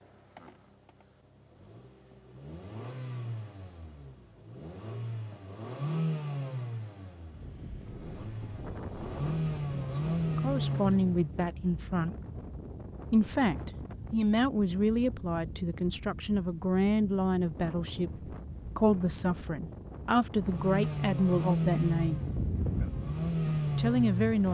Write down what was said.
corresponding with that in front. In fact, the amount was really applied to the construction of a grand line of battleship called the Suffren, after the great admiral of that name, telling a very nice